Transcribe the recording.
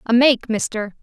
A make, mister.